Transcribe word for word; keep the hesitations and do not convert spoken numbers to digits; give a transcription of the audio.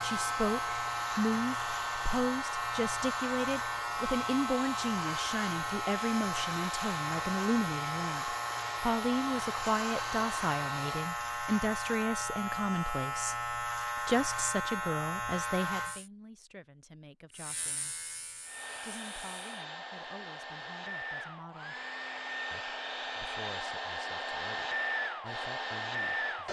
She spoke, moved, posed, gesticulated, with an inborn genius shining through every motion and tone like an illuminating lamp. Pauline was a quiet, docile maiden, industrious and commonplace. Just such a girl as they had vainly striven to make of Jocelyn, to whom Pauline had always been held up as a model. Before I set myself to writing, I thought I knew